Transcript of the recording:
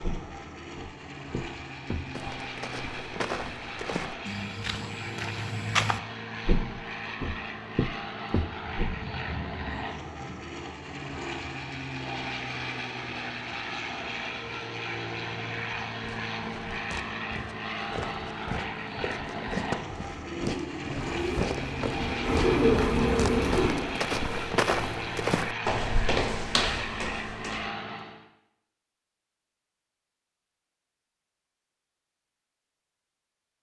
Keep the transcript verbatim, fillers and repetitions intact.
(no speech)